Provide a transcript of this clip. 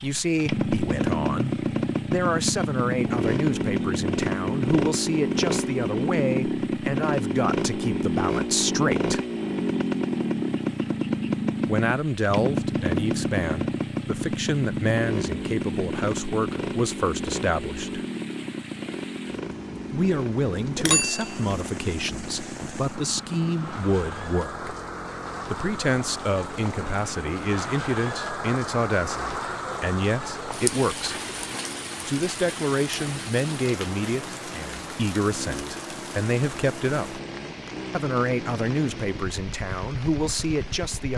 You see, he went on, there are 7 or 8 other newspapers in town who will see it just the other way, and I've got to keep the balance straight. When Adam Delved and Eve Spann, the fiction that man is incapable of housework was first established. We are willing to accept modifications, but the scheme would work. The pretense of incapacity is impudent in its audacity, and yet it works. To this declaration, men gave immediate and eager assent, and they have kept it up. 7 or 8 other newspapers in town who will see it just the